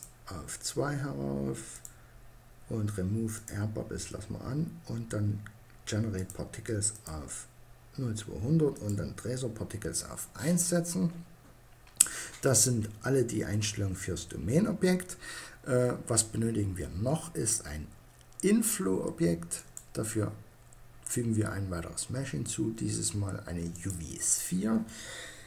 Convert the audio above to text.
auf 2 herauf und Remove Air Bubbles lassen wir an und dann Generate Particles auf 0200 und dann Tracer Particles auf 1 setzen. Das sind alle die Einstellungen fürs Domain-Objekt. Was benötigen wir noch, ist ein Inflow-Objekt. Dafür fügen wir ein weiteres Mesh hinzu, dieses Mal eine UV-Sphere.